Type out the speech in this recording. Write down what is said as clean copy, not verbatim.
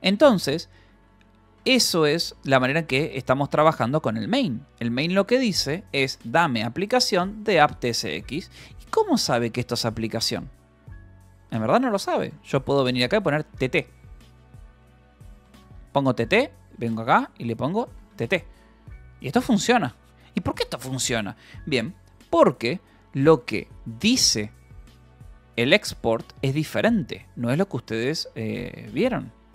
Entonces, eso es la manera en que estamos trabajando con el main. El main lo que dice es dame aplicación de app.tsx. ¿Y cómo sabe que esto es aplicación? En verdad no lo sabe. Yo puedo venir acá y poner TT. Pongo TT, vengo acá y le pongo TT. Y esto funciona. ¿Y por qué esto funciona? Bien, porque lo que dice el export es diferente. No es lo que ustedes vieron.